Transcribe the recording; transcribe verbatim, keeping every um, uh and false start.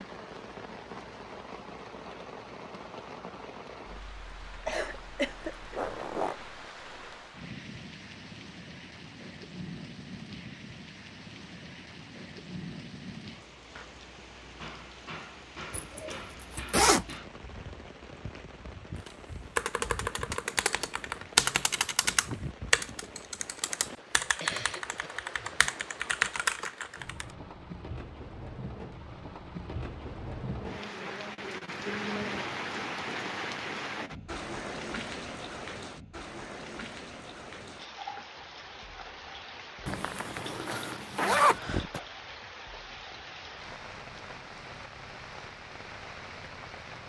(no speech)